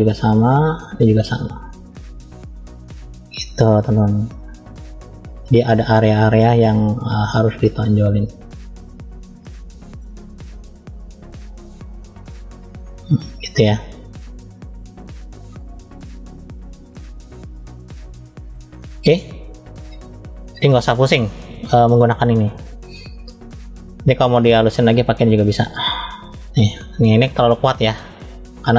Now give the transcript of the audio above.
juga sama, ini juga sama gitu teman-teman. Jadi ada area-area yang harus ditonjolin. Gitu ya. Oke, jadi nggak usah pusing menggunakan ini. Jadi kalau mau dihalusin lagi pakai juga bisa. Nih, ini terlalu kuat ya, karena